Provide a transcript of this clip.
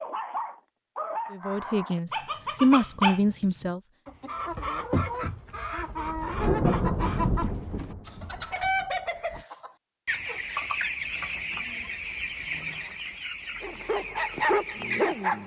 To avoid Higgins, he must convince himself.